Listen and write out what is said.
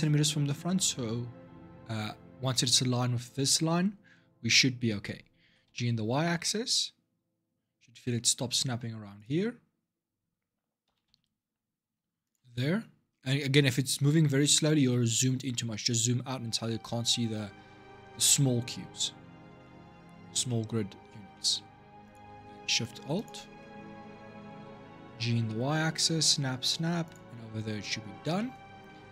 meters from the front, so once it's aligned with this line, we should be okay. G in the y-axis, should feel it stop snapping around here. There. And again, if it's moving very slowly or zoomed in too much, just zoom out until you can't see the small cubes, small grid units. Shift Alt, G in the y-axis, snap, snap, and over there it should be done.